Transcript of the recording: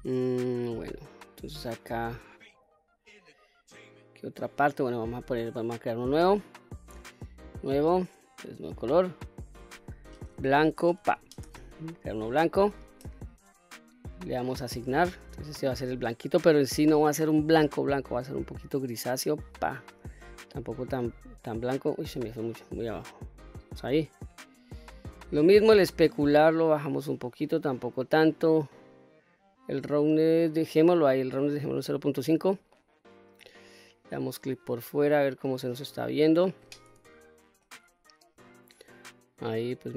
Bueno, entonces acá, ¿qué otra parte? Bueno, vamos a crear uno nuevo, entonces nuevo color, blanco, crear uno blanco, le damos a asignar, entonces este va a ser el blanquito, pero en sí no va a ser un blanco, va a ser un poquito grisáceo, tampoco tan blanco. Uy, se me fue mucho, muy abajo, vamos ahí. Lo mismo el especular lo bajamos un poquito, tampoco tanto. El roundness dejémoslo ahí, el roundness dejémoslo 0.5. Damos clic por fuera a ver cómo se nos está viendo. Ahí pues